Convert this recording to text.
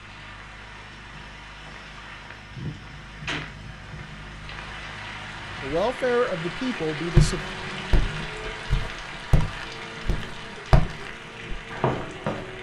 The welfare of the people be the